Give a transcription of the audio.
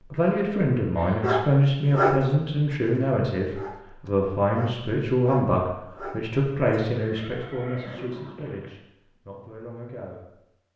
A valued friend of mine exposed me a pleasant and true narrative of a fine spiritual humbug which took place in a respectable Massachusetts village not very long ago.